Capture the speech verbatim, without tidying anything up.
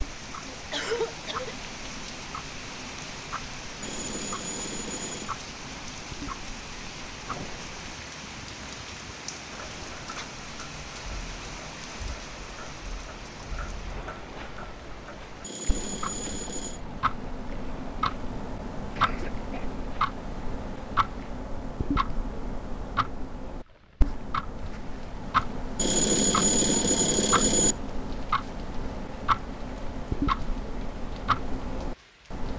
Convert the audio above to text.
(no speech)